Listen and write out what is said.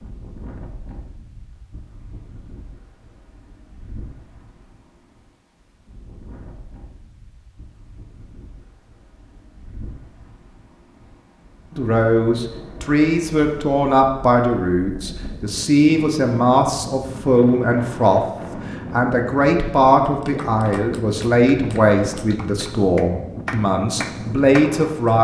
The rows, trees were torn up by the roots, the sea was a mass of foam and froth, and a great part of the isle was laid waste with the storm. Blades of rice